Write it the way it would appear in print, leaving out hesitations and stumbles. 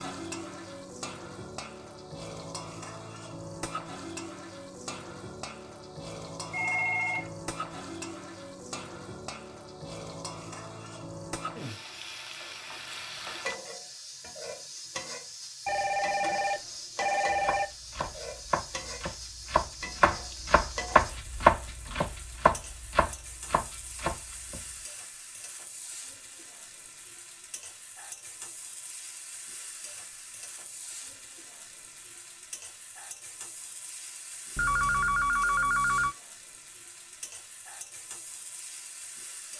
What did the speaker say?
(no speech)